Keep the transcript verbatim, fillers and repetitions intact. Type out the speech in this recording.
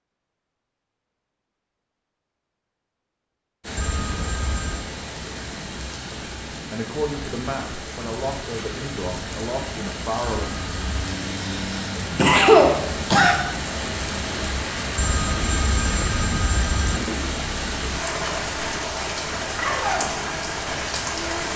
And according to the map, when aloft over Indra, aloft in a far